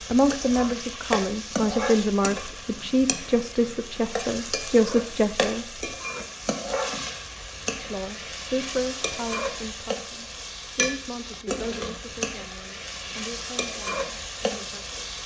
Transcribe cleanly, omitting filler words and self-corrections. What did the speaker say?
Amongst the members of Commons might have been remarked the Chief Justice of Chester, Joseph Jeffrey, Lord Super Powers and Custom, James Montague, Solicitor General, and the Attorney General.